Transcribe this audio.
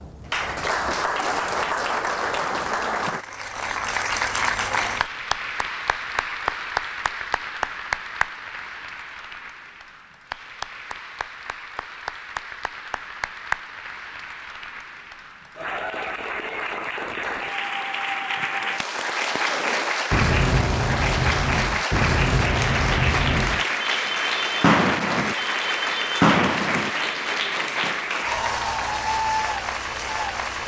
(no speech)